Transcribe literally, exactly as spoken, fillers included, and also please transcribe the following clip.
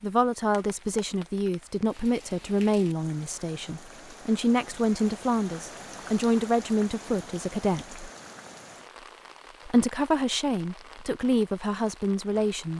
The volatile disposition of the youth did not permit her to remain long in this station, and she next went into Flanders and joined a regiment of foot as a cadet. And to cover her shame, took leave of her husband's relations.